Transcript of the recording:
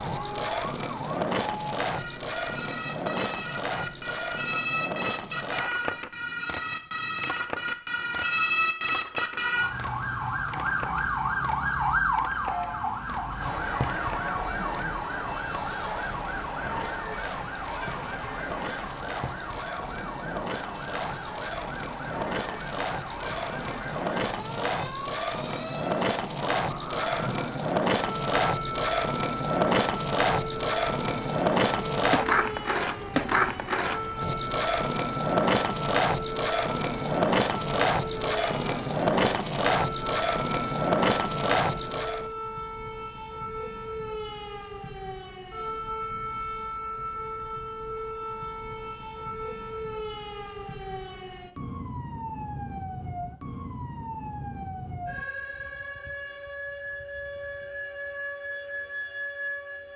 (no speech)